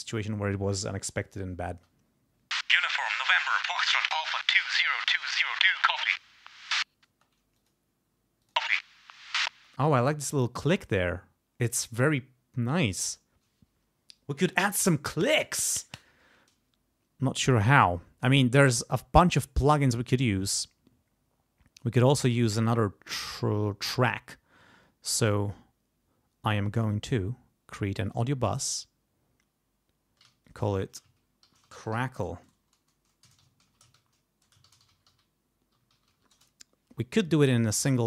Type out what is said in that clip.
situation where it was unexpected and bad. Uniform November Foxtrot Alpha 20202, copy. Copy. Oh, I like this little click there. It's very nice. We could add some clicks. Not sure how. I mean, there's a bunch of plugins we could use. We could also use another track. So I am going to create an audio bus. Call it Crackle. We could do it in a single